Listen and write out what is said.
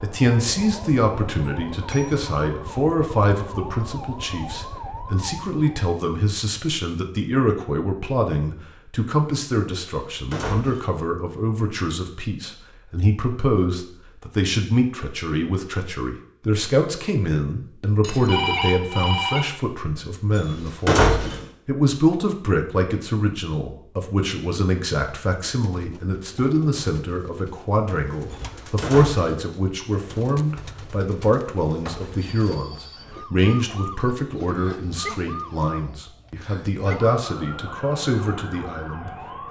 Etienne seized the opportunity to take aside 4 or 5 of the principal chiefs and secretly tell them his suspicion that the Iroquois were plotting to compass their destruction under cover of overtures of peace, and he proposed that they should meet treachery with treachery. Their scouts came in and reported that they had found fresh footprints of men in the forest. It was built of brick like its original, of which it was an exact facsimile, and it stood in the center of a quadrangle, the 4 sides of which were formed by the bark dwellings of the Hurons, ranged with perfect order in straight lines. He had the audacity to cross over to the island